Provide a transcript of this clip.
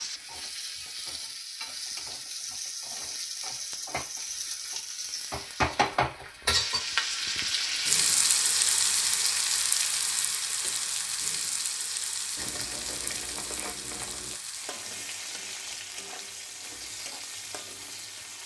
(no speech)